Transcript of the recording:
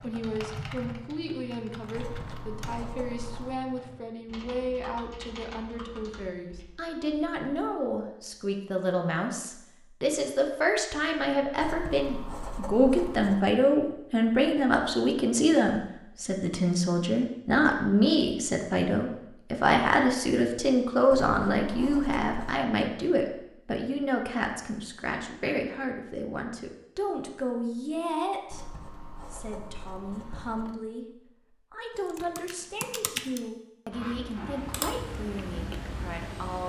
When he was completely uncovered, the Tide Fairies swam with Freddy way out to the Undertow Fairies. I did not know, squeaked the little mouse. This is the first time I have ever been. Go get them, Fido, and bring them up so we can see them, said the tin soldier. Not me, said Fido. If I had a suit of tin clothes on like you have, I might do it. But you know cats can scratch very hard if they want to. Don't go yet, said Tommy humbly. I don't understand you. Maybe we can think quite clearly, cried all